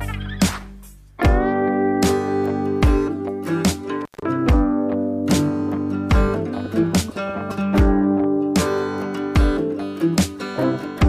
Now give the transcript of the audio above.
(no speech)